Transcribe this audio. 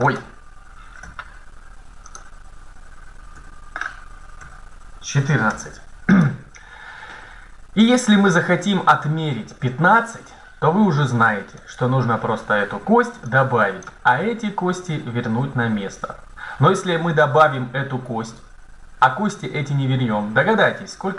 Ой. И если мы захотим отмерить 15, то вы уже знаете, что нужно просто эту кость добавить, а эти кости вернуть на место. Но если мы добавим эту кость, а кости эти не вернем, догадайтесь, сколько